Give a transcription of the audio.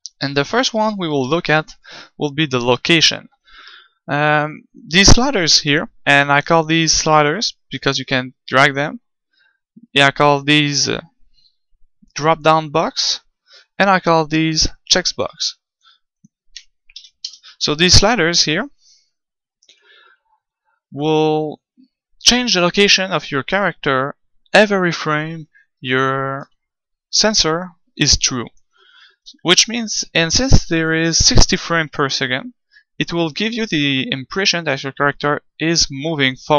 And the first one we will look at will be the location. These sliders here, and I call these sliders because you can drag them. Yeah, I call these drop down box, and I call these checks box. So these sliders here will change the location of your character every frame your sensor is true, which means, and since there is 60 frames per second, it will give you the impression that your character is moving forward.